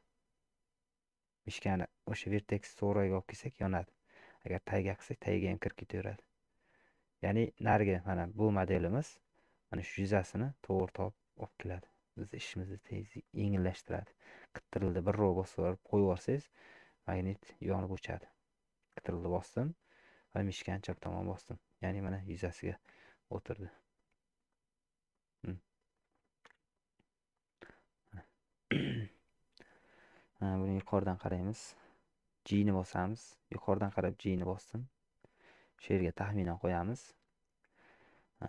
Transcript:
Mishkani o'sha vertex to'g'riga olib kelsak yonadi. Agar tagiga qilsak, tagiga ham kirib ketaveradi. Ya'ni nariga mana bu modelimiz mana shu yuzasini to'g'ri topib olib keladi. Biz ishimizni tez yengillashtiradi. Qittirildi bir row bosib qo'yib olsangiz, magnet yonib o'chadi. Qittirildi bosdim va mishkani chap tomon bosdim. Ya'ni mana yuzasiga o'tirdi. Buni yuqoridan qaraymiz. G ni bosamiz. Yuqoridan qarab G ni bosdim. Shu yerga taxminan qo'yamiz.